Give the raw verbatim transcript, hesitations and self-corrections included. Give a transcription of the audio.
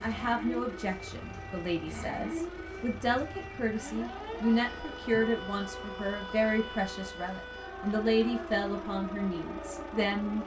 "I have no objection," the lady says. With delicate courtesy, Lunete procured at once for her a very precious relic, and the lady fell upon her knees. Then